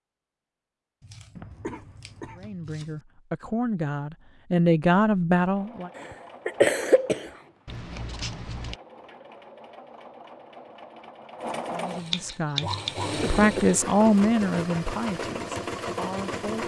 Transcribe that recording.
Rainbringer, a corn god, and a god of battle like... of the sky, practice all manner of impieties.